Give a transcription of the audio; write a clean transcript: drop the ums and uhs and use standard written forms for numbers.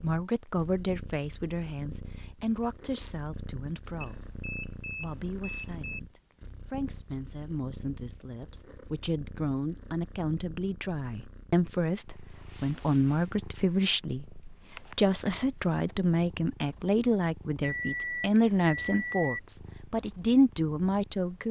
Margaret covered her face with her hands and rocked herself to and fro. Bobby was silent. Frank Spencer moistened his lips, which had grown unaccountably dry. "And first," went on Margaret feverishly, just as I tried to make him act ladylike with their feet and their knives and forks, but it didn't do a mite o' good.